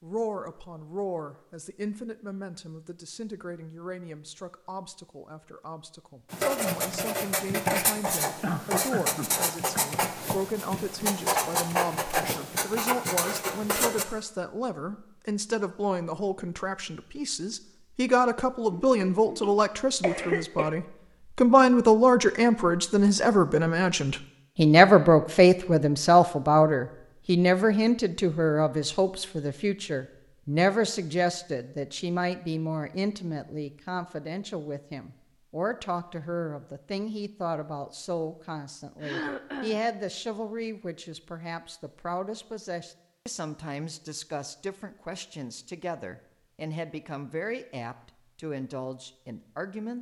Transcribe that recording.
roar upon roar as the infinite momentum of the disintegrating uranium struck obstacle after obstacle. Suddenly, something gave behind him. A door, as it seemed, broken off its hinges by the mob pressure. The result was that when Toda pressed that lever, instead of blowing the whole contraption to pieces, he got a couple of billion volts of electricity through his body, combined with a larger amperage than has ever been imagined. He never broke faith with himself about her. He never hinted to her of his hopes for the future, never suggested that she might be more intimately confidential with him, or talk to her of the thing he thought about so constantly. He had the chivalry which is perhaps the proudest possession. They sometimes discussed different questions together and had become very apt to indulge in arguments